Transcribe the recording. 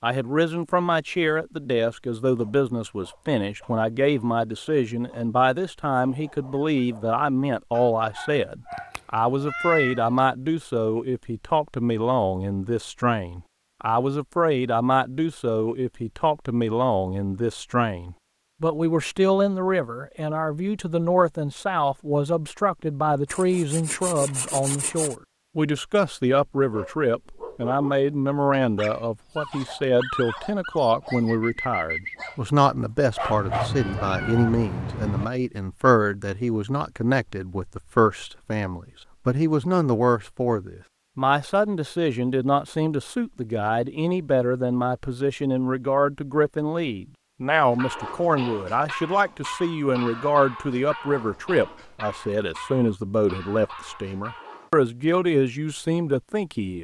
I had risen from my chair at the desk as though the business was finished when I gave my decision, and by this time he could believe that I meant all I said. I was afraid I might do so if he talked to me long in this strain. But we were still in the river, and our view to the north and south was obstructed by the trees and shrubs on the shore. We discussed the upriver trip, and I made memoranda of what he said till 10 o'clock when we retired. It was not in the best part of the city by any means, and the mate inferred that he was not connected with the first families. But he was none the worse for this. My sudden decision did not seem to suit the guide any better than my position in regard to Griffin Leeds. "Now, Mr. Cornwood, I should like to see you in regard to the upriver trip," I said as soon as the boat had left the steamer. "You're as guilty as you seem to think he is.